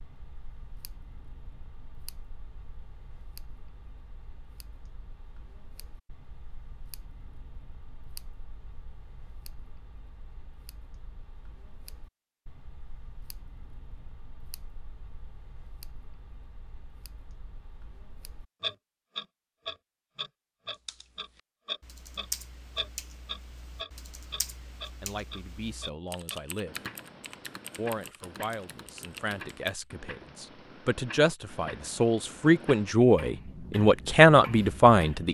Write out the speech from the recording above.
And likely to be so long as I live. Warrant for wildness and frantic escapades. But to justify the soul's frequent joy in what cannot be defined to the